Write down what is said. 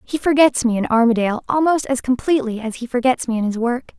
He forgets me in Armadale almost as completely as he forgets me in his work.